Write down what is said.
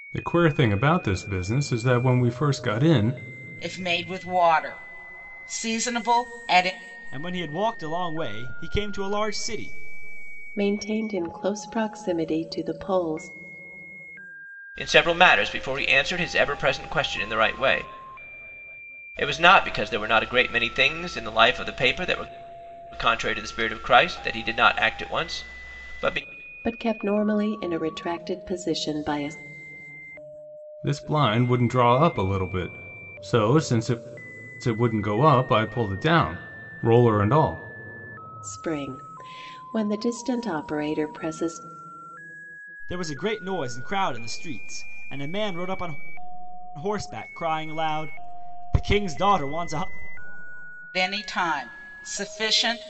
The queer thing about this business is that when we first got in... If made with water. Seasonable at... And when he had walked a long way, he came to a large city. Maintained in close proximity to the poles. In several matters before he answered his ever-present question in the right way. It was not because there were not a great many things in the life of the paper that were contrary to the Spirit of Christ that he did not act at once, but kept normally in a retracted position by a... This blind wouldn't draw up a little bit, so since it wouldn't go up, I pulled it down, roller and all. Spring, when the distant operator presses... There was a great noise and crowd in the streets, and a man rode up on horseback, crying aloud, "The king's daughter wants a..." At any time, sufficient